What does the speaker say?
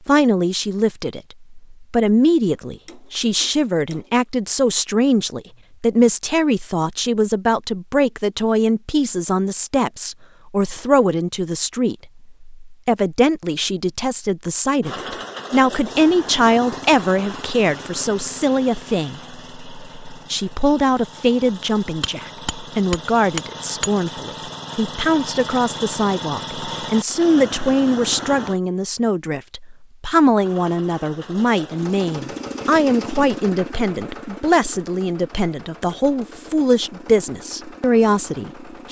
Finally she lifted it, but immediately she shivered and acted so strangely that Miss Terry thought she was about to break the toy in pieces on the steps or throw it into the street. Evidently she detested the sight of it. Now could any child ever have cared for so silly a thing? She pulled out a faded jumping jack and regarded it scornfully. He pounced across the sidewalk, and soon the twain were struggling in the snowdrift, pummeling one another with might and main. I am quite independent, blessedly independent of the whole foolish business. Curiosity,